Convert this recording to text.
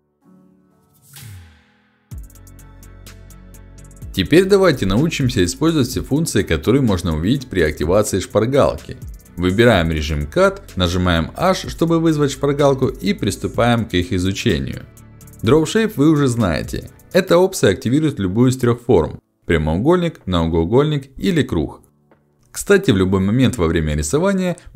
Теперь давайте научимся использовать все функции, которые можно увидеть при активации шпаргалки. Выбираем режим Cut, нажимаем H, чтобы вызвать шпаргалку, и приступаем к их изучению. Draw Shape вы уже знаете. Эта опция активирует любую из трех форм: прямоугольник, многоугольник или круг. Кстати, в любой момент во время рисования